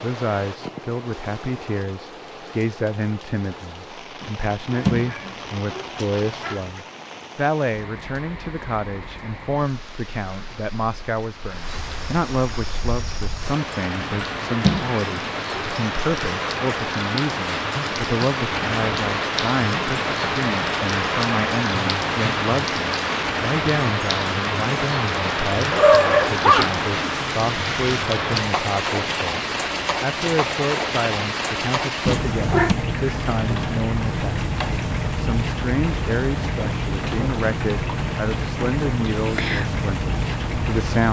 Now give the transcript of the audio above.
Those eyes, filled with happy tears, gazed at him timidly, compassionately, and with joyous love. Valet, returning to the cottage, informed the Count that Moscow was burning. Cannot love which loves for something, for some quality, for some purpose, or for some reason, but the love which I, while dying first experienced when I saw my enemy, yet loved him. "Lie down, darling, lie down, my pet," said the Countess, softly touching Natásha's face. After a short silence the Countess spoke again, but this time no one was by. Some strange airy structure was being erected out of slender needles or splinters. To the sound